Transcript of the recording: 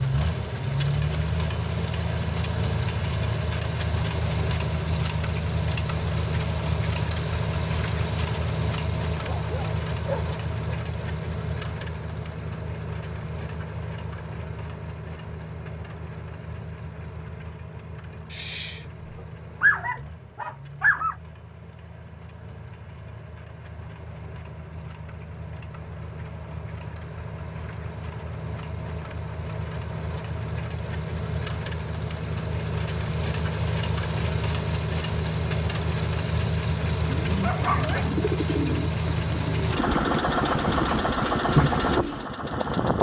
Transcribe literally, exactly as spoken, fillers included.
(no speech)